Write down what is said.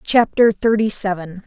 Chapter 37.